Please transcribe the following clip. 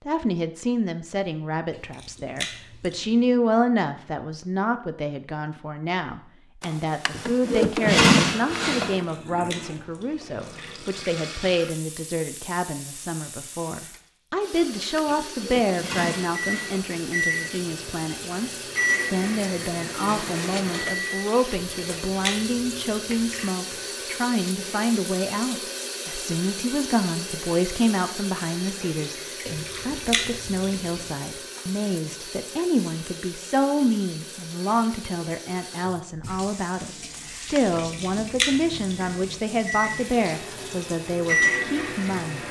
Daphne had seen them setting rabbit traps there, but she knew well enough that was not what they had gone for now, and that the food they carried was not for the game of Robinson Crusoe, which they had played in the deserted cabin the summer before. "I bid to show off the bear," cried Malcolm, entering into Virginia's plan at once. Then there had been an awful moment of groping through the blinding, choking smoke, trying to find a way out. As soon as he was gone, the boys came out from behind the cedars and crept up the snowy hillside, amazed that anyone could be so mean, and longed to tell their Aunt Allison all about it. Still, one of the conditions on which they had bought the bear was that they were to keep mum.